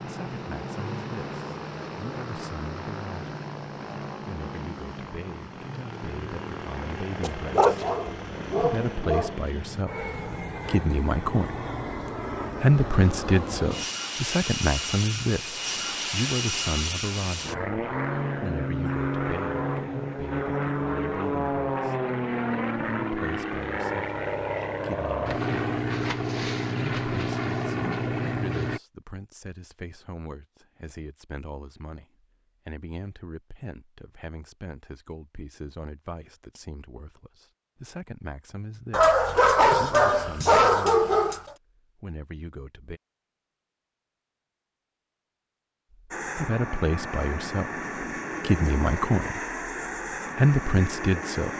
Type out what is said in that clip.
The second maxim is this: you are the son of the water. Whenever you go to bathe, do not bathe at the common bathing place, but at a place by yourself. Give me my coin." And the prince did so. The second maxim is this: you are the son of a Raja. Whenever you go to bathe, do not bathe at the common bathing place, but at a place by yourself. Give me my coin. And the prince did so. After this, the prince set his face homewards, as he had spent all his money, and he began to repent of having spent his gold pieces on advice that seemed worthless. The second maxim is this: whenever you go to bathe, but at a place by yourself. Give me my coin. And the prince did so.